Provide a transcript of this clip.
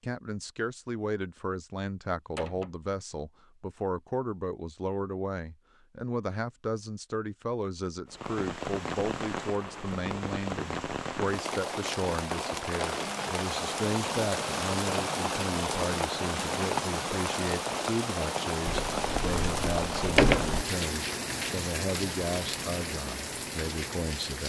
captain scarcely waited for his land tackle to hold the vessel before a quarter-boat was lowered away, and with a half-dozen sturdy fellows as its crew pulled boldly towards the main landing, where he stepped ashore and disappeared. It is a strange fact that none of the incoming party seems to greatly appreciate the food luxuries they have had since their return from a heavy gas argon may be coincident.